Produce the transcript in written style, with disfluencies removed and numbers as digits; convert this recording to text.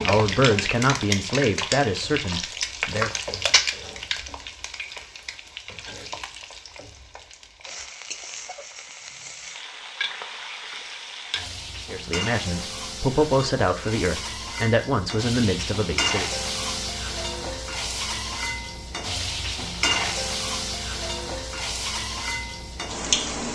Our birds cannot be enslaved, that is certain. Therefore... Scarcely imagine it. Popopo set out for the earth, and at once was in the midst of a big city.